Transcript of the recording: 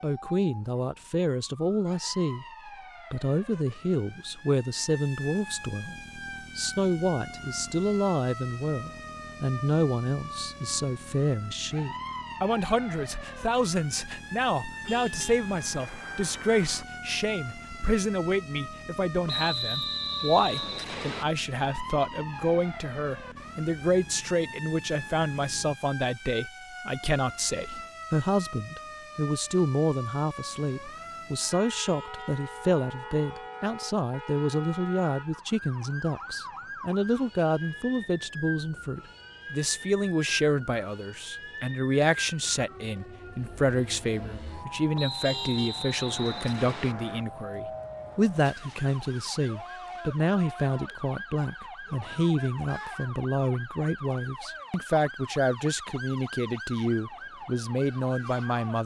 O Queen, thou art fairest of all I see, but over the hills where the 7 dwarfs dwell, Snow White is still alive and well, and no one else is so fair as she. I want hundreds, thousands, now to save myself. Disgrace, shame, prison await me if I don't have them. Why? Then I should have thought of going to her in the great strait in which I found myself on that day. I cannot say. Her husband, who was still more than half asleep, was so shocked that he fell out of bed. Outside there was a little yard with chickens and ducks, and a little garden full of vegetables and fruit. This feeling was shared by others, and a reaction set in Frederick's favor, which even affected the officials who were conducting the inquiry. With that he came to the sea, but now he found it quite black, and heaving up from below in great waves. The fact which I have just communicated to you was made known by my mother.